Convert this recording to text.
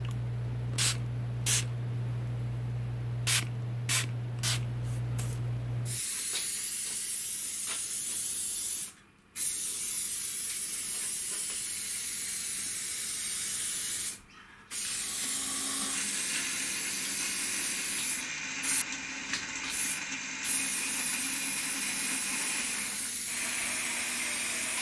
(no speech)